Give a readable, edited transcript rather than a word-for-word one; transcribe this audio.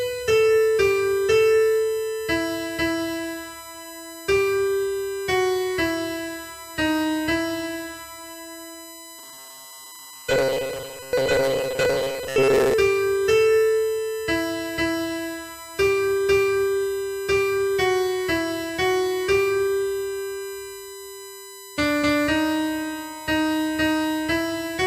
(no speech)